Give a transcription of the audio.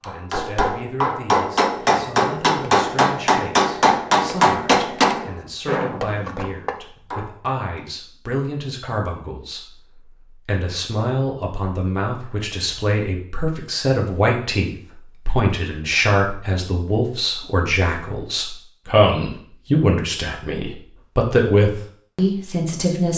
But instead of either of these, he saw nothing but a strange face, sunburnt and encircled by a beard, with eyes brilliant as carbuncles, and a smile upon the mouth which displayed a perfect set of white teeth, pointed and sharp as the wolf's or jackal's. "Come, you understand me, but that with sensitiveness